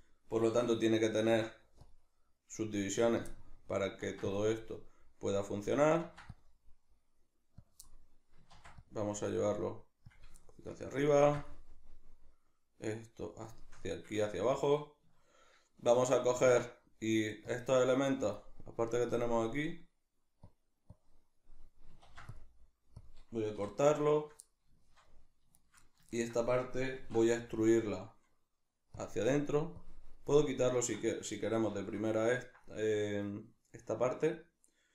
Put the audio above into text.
Por lo tanto, tiene que tener subdivisiones para que todo esto pueda funcionar. Vamos a llevarlo un poquito hacia arriba. Esto hacia aquí, hacia abajo. Vamos a coger y estos elementos, la parte que tenemos aquí, voy a cortarlo. Y esta parte voy a extruirla hacia adentro. Puedo quitarlo si queremos de primera esta parte.